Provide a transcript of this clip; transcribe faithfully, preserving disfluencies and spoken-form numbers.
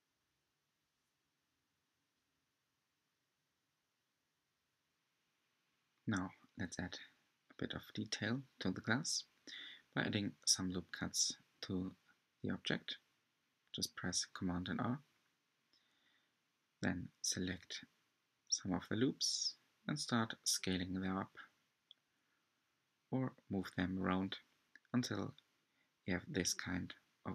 Now let's add a bit of detail to the class by adding some loop cuts to the object. Just press Command and R. Then select some of the loops and start scaling them up or move them around until you have this kind